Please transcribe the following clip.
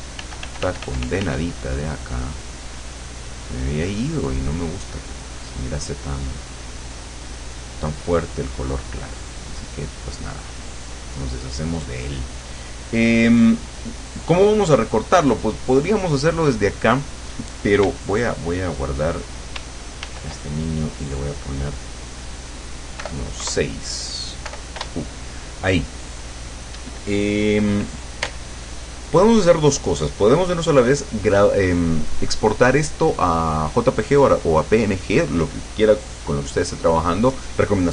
esta condenadita de acá me había ido y no me gusta que se mirase tan fuerte el color claro, así que pues nada, nos deshacemos de él. ¿Cómo vamos a recortarlo? Pues podríamos hacerlo desde acá, pero voy a guardar este niño y le voy a poner unos 6 ahí. Podemos hacer dos cosas. Podemos de una sola vez exportar esto a JPG o a PNG, lo que quiera con lo que usted esté trabajando. Recomendación